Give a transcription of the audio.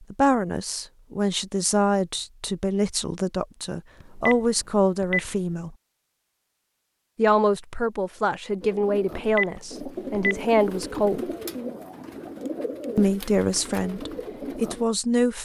The Baroness, when she desired to belittle the doctor, always called her a female. The almost purple flush had given way to paleness, and his hand was cold. Me, dearest friend, it was no